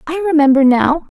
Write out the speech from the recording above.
I remember now.